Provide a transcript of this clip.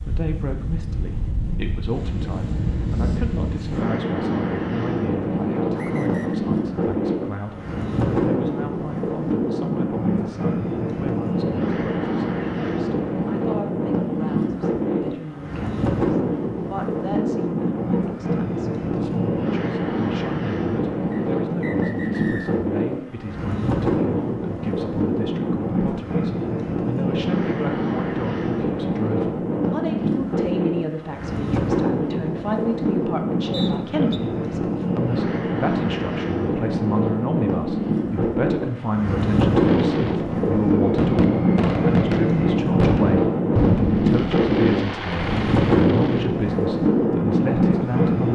The day broke mistily. It was autumn time, and I could not discourage myself with the idea that I had to climb those heights of banks of cloud. There was an outline of London somewhere behind the sun, where I was going to breakfast at the coast. I thought of making the rounds of some bedroom cabins, but that seemed like a mindless task. The small watches and shining wood. There is no reason for suppressing the name. It is by Pottery Hall and gives upon a district called Potteries. I know a shabby black and white dog who keeps a drove. Unable to obtain any other facts of interest, I returned finally to the apartment shared by Kennedy. Unless that instruction will place them under an omnibus, you had better confine your attention to yourself, or you will want to talk. And has driven this charge away with an intelligence of ears and tongue, and a knowledge of business that has left his land